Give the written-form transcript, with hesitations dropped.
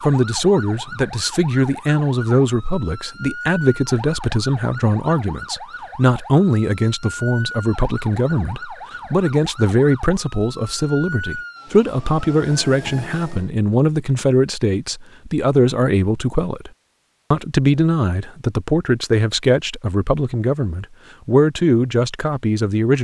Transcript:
From the disorders that disfigure the annals of those republics, the advocates of despotism have drawn arguments, not only against the forms of republican government, but against the very principles of civil liberty. Should a popular insurrection happen in one of the Confederate states, the others are able to quell it. Not to be denied that the portraits they have sketched of republican government were too just copies of the original